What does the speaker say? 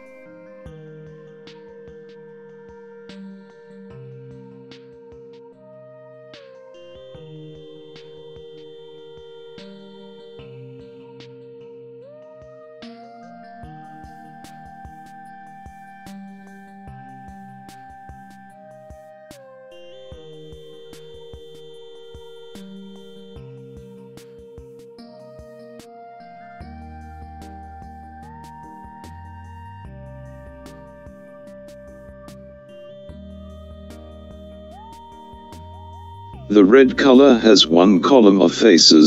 The red color has one column of faces.